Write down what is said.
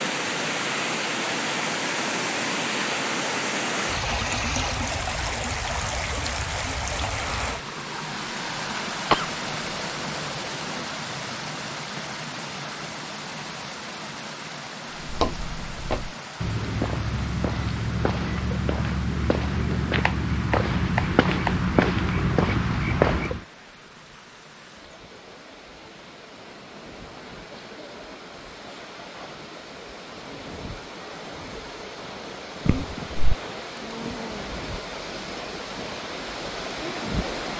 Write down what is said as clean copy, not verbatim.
(no speech)